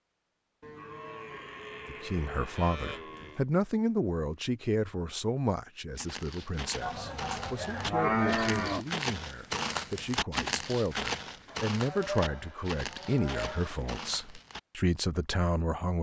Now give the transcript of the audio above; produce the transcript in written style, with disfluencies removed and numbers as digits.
King, her father, had nothing in the world she cared for so much as this little princess, was so terribly afraid of losing her that she quite spoiled her, and never tried to correct any of her faults. The streets of the town were hung